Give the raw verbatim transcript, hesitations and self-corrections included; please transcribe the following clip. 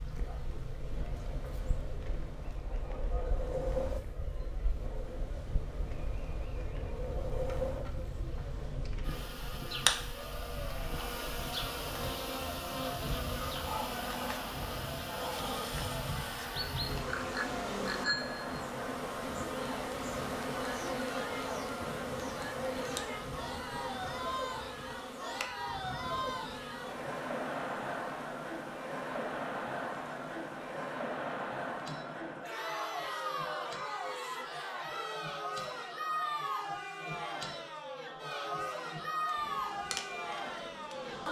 (no speech)